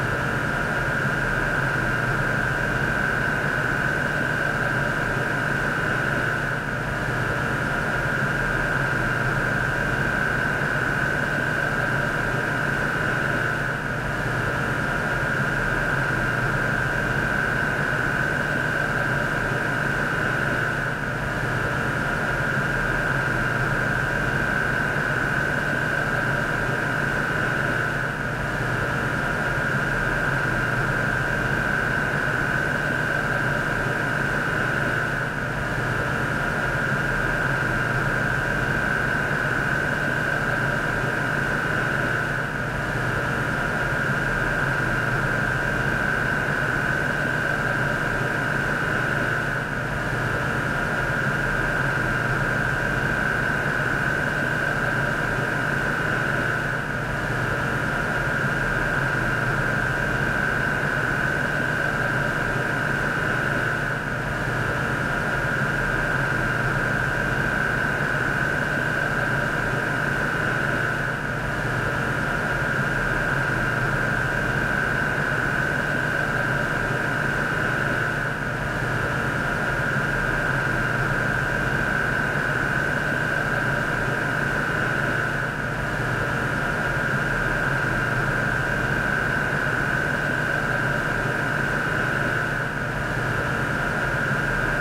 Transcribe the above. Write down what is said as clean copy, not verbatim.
(no speech)